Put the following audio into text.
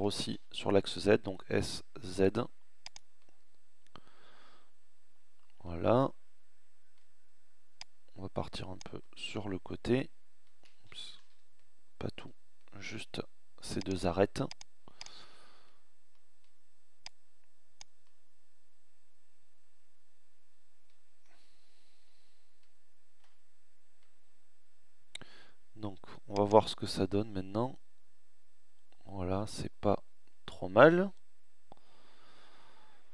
aussi sur l'axe Z, donc SZ. Voilà. On va partir un peu sur le côté. Oups. Pas tout, juste ces deux arêtes. Donc on va voir ce que ça donne maintenant. Voilà, c'est pas trop mal.